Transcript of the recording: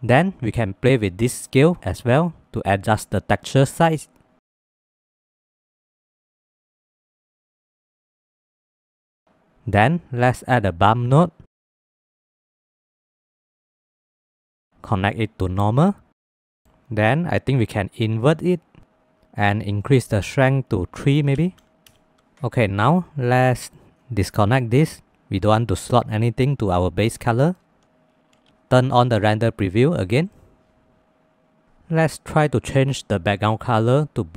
Then we can play with this scale as well to adjust the texture size. Then let's add a bump node. Connect it to normal. Then I think we can invert it and increase the strength to 3 maybe. Okay, now let's disconnect this. We don't want to slot anything to our base color. Turn on the render preview again. Let's try to change the background color to